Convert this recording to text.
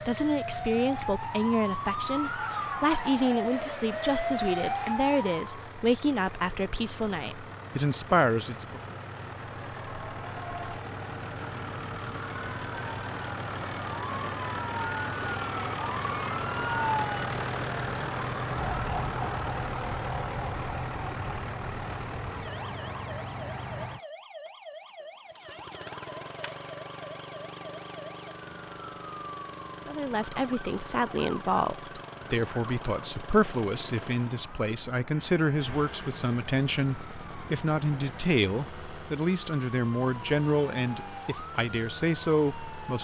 Doesn't it experience both anger and affection? Last evening it went to sleep just as we did, and there it is, waking up after a peaceful night. It inspires its... Brother left everything sadly involved. Therefore be thought superfluous if in this place I consider his works with some attention, if not in detail, at least under their more general and, if I dare say so,